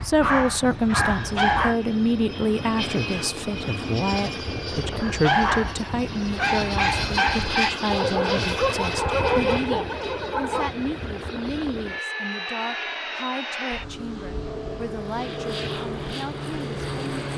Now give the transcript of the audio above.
Several circumstances occurred immediately after this fit of riot, which contributed to heighten the curiosity with which I was already possessed. The reader and sat neatly for many weeks in the dark, high turret chamber, where the light should become pale canvas